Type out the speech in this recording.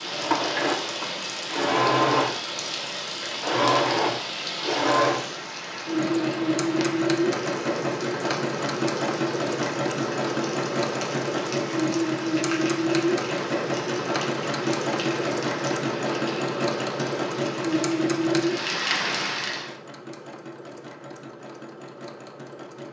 (no speech)